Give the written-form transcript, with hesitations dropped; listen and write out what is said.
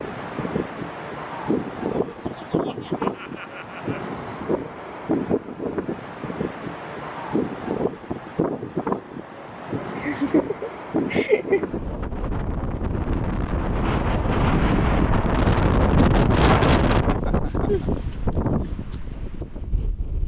(no speech)